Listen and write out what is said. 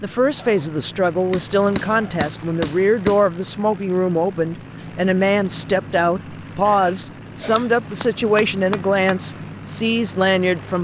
The first phase of the struggle was still in contest when the rear door of the smoking room opened and a man stepped out, paused, summed up the situation in a glance, seized Lanyard from